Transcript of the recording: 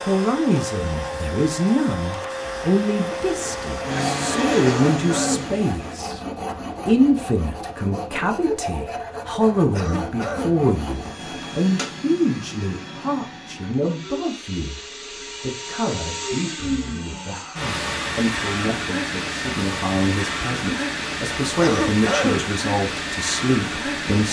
Horizon there is none, only distance soaring into space. Infinite concavity hollowing before you, and hugely arching above you. The colour deepening with the hand. Faithful methods of signifying his presence has persuaded him that she is resolved to sleep in